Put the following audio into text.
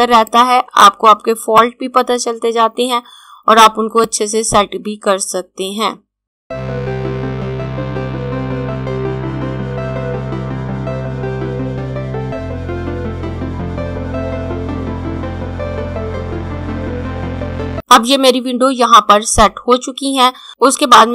रहता है, आपको आपके फॉल्ट भी पता चलते जाते हैं और आप उनको अच्छे से सेट भी कर सकते हैं। अब ये मेरी विंडो यहाँ पर सेट हो चुकी है। उसके बाद